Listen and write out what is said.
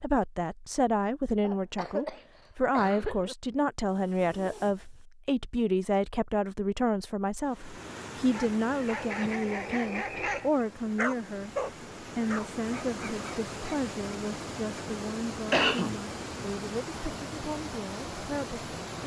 "About that," said I, with an inward chuckle, for I, of course, did not tell Henrietta of 8 beauties I had kept out of the returns for myself. He did not look at Milly again, or come near her, and the sense of his displeasure was just the one drawing him. "Will you deliver pictures of home here? Terrible stuff.